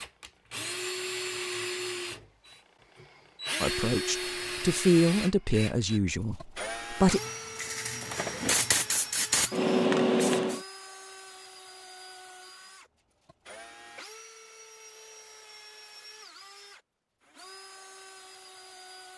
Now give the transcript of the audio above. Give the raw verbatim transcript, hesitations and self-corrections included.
I approached to feel and appear as usual, but it